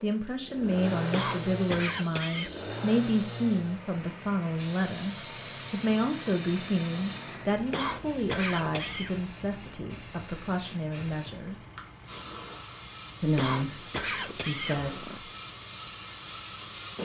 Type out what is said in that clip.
The impression made on Mr. Diddler's mind may be seen from the following letter. It may also be seen that he was fully alive to the necessity of precautionary measures. "To know," he said.